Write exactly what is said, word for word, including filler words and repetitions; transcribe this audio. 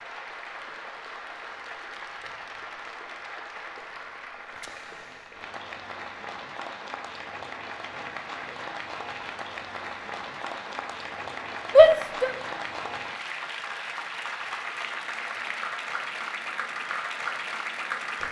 (no speech)